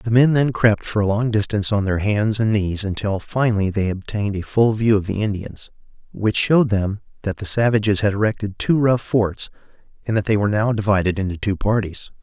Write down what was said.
The men then crept for a long distance on their hands and knees until finally they obtained a full view of the Indians, which showed them that the savages had erected 2 rough forts and that they were now divided into 2 parties.